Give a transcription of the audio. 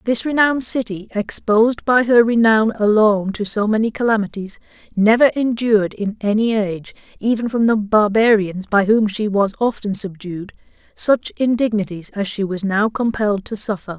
This renowned city, exposed by her renown alone to so many calamities, never endured in any age, even from the barbarians by whom she was often subdued, such indignities as she was now compelled to suffer.